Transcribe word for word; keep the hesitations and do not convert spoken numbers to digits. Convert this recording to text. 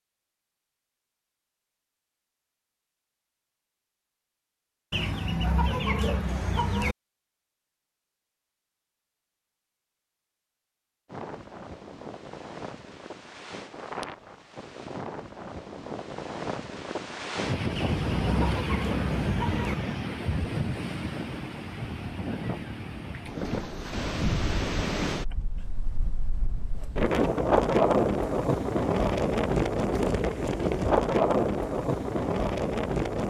(no speech)